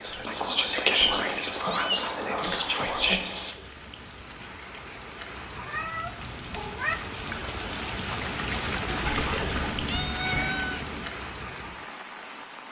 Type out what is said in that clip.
(no speech)